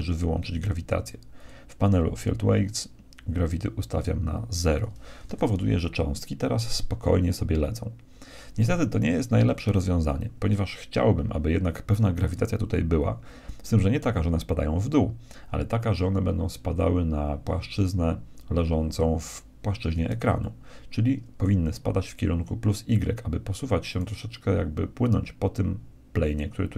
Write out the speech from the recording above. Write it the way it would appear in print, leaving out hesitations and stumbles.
żeby wyłączyć grawitację. W panelu Field Weights Gravity ustawiam na 0. To powoduje, że cząstki teraz spokojnie sobie lecą. Niestety to nie jest najlepsze rozwiązanie, ponieważ chciałbym, aby jednak pewna grawitacja tutaj była, z tym, że nie taka, że one spadają w dół, ale taka, że one będą spadały na płaszczyznę leżącą w płaszczyźnie ekranu, czyli powinny spadać w kierunku +y, aby posuwać się troszeczkę, jakby płynąć po tym planie, który tu